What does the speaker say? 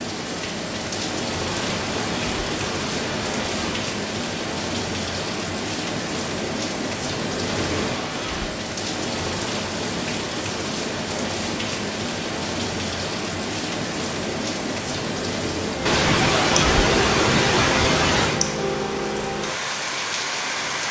(no speech)